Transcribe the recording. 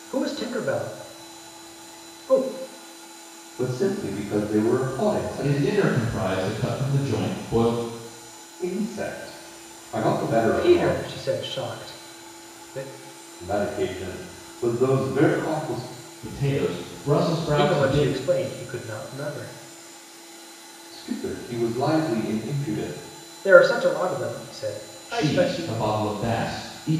Who was Tinkerbell? Oh. But simply because they were a fly. His dinner comprised a cut from the joint, boiled insect. I got the better of Peter, she said, shocked. On that occasion, with those very awful potatoes, Brussels sprouts. Even when she explained, he could not remember. Stupid, he was lively and impudent. There are such a lot of them, he said. I expect you. A bottle of Bass.